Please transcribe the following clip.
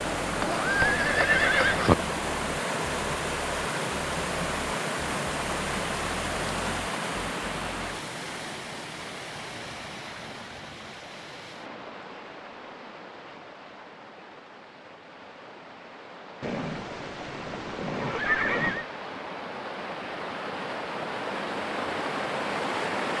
(no speech)